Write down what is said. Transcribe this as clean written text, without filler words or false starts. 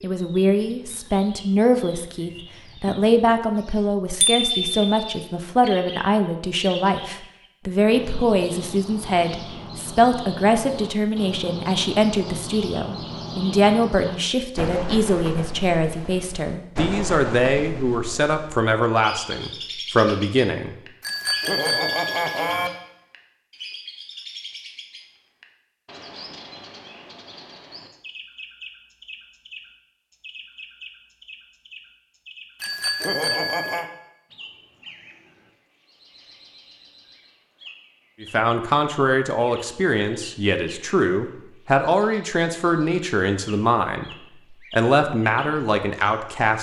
It was a weary, spent, nerveless Keith that lay back on the pillow with scarcely so much as the flutter of an eyelid to show life. The very poise of Susan's head spelt aggressive determination as she entered the studio, and Daniel Burton shifted uneasily in his chair as he faced her. These are they who were set up from everlasting, from the beginning. We found, contrary to all experience, yet is true, had already transferred nature into the mind, and left matter like an outcast